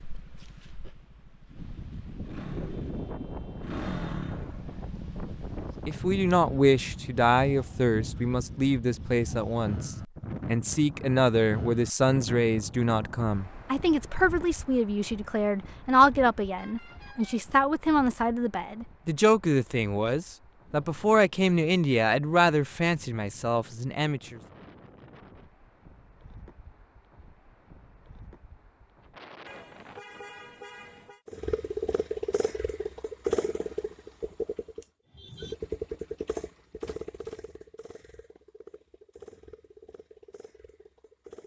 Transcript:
If we do not wish to die of thirst, we must leave this place at once, and seek another where the sun's rays do not come. I think it's perfectly sweet of you, she declared, and I'll get up again. And she sat with him on the side of the bed. The joke of the thing was that before I came to India, I'd rather fancied myself as an amateur.